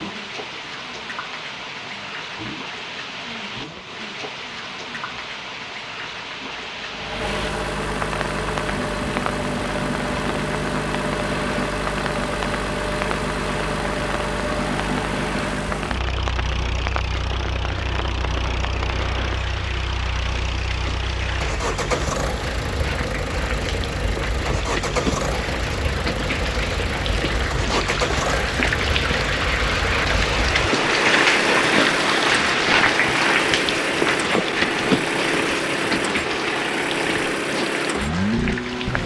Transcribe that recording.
(no speech)